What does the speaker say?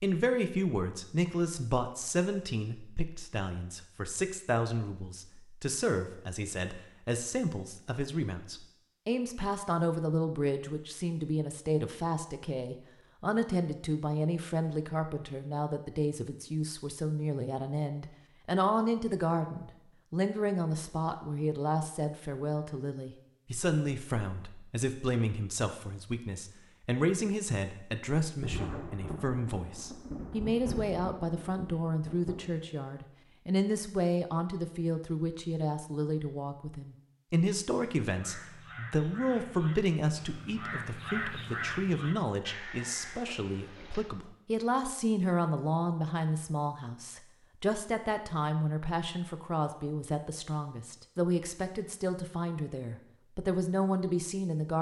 In very few words, Nicholas bought 17 picked stallions for 6,000 rubles to serve, as he said, as samples of his remounts. Ames passed on over the little bridge, which seemed to be in a state of fast decay, unattended to by any friendly carpenter now that the days of its use were so nearly at an end, and on into the garden, lingering on the spot where he had last said farewell to Lily. He suddenly frowned, as if blaming himself for his weakness, and raising his head, addressed Michaud in a firm voice. He made his way out by the front door and through the churchyard, and in this way onto the field through which he had asked Lily to walk with him. In historic events, the rule forbidding us to eat of the fruit of the tree of knowledge is specially applicable. He had last seen her on the lawn behind the small house, just at that time when her passion for Crosby was at the strongest, though he expected still to find her there. But there was no one to be seen in the garden.